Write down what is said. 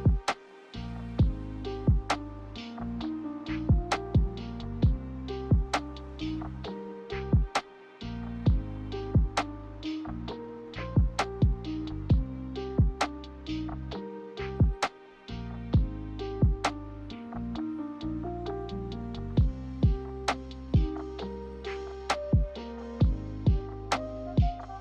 (no speech)